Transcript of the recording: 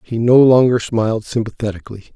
He no longer smiled sympathetically.